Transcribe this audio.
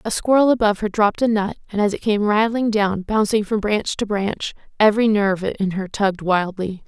A squirrel above her dropped a nut, and as it came rattling down, bouncing from branch to branch, every nerve in her tugged wildly.